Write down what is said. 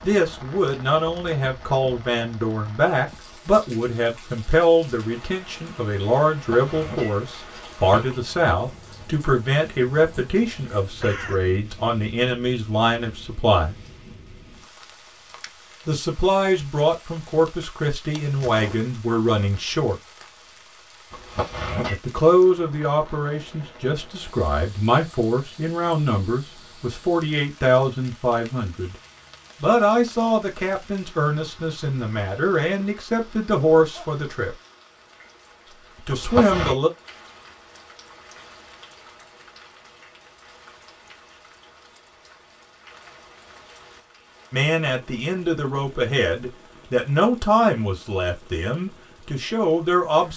This would not only have called Van Dorn back, but would have compelled the retention of a large rebel force far to the south, to prevent a repetition of such raids on the enemy's line of supply. The supplies brought from Corpus Christi in wagons were running short. At the close of the operations just described, my force, in round numbers, was 48,500. But I saw the captain's earnestness in the matter, and accepted the horse for the trip. To swim the man at the end of the rope ahead, that no time was left them to show their observation.